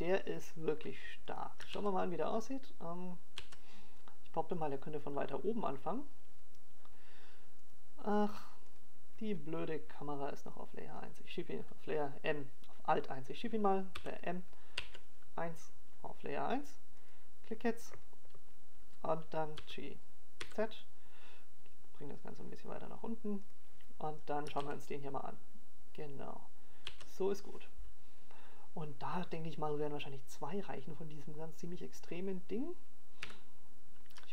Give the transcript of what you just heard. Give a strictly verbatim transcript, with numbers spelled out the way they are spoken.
Der ist wirklich stark. Schauen wir mal an, wie der aussieht. Ähm, ich behaupte mal, der könnte von weiter oben anfangen. Ach, die blöde Kamera ist noch auf Layer eins. Ich schiebe ihn auf Layer M, auf Alt eins. Ich schiebe ihn mal bei M eins auf Layer eins. Klick jetzt und dann G Z. Bringe das Ganze ein bisschen weiter nach unten und dann schauen wir uns den hier mal an. Genau, so ist gut. Und da denke ich mal, werden wahrscheinlich zwei reichen von diesem ganz ziemlich extremen Ding.